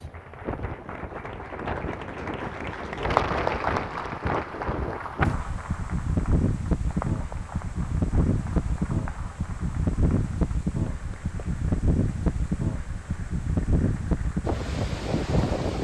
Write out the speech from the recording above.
(no speech)